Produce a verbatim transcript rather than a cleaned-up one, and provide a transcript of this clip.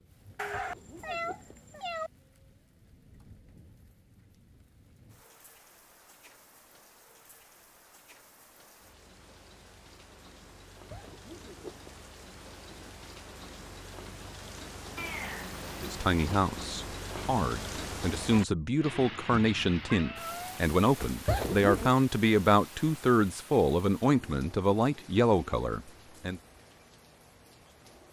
His tiny house, hard, and assumes a beautiful carnation tint, and when opened, they are found to be about two-thirds full of an ointment of a light yellow color.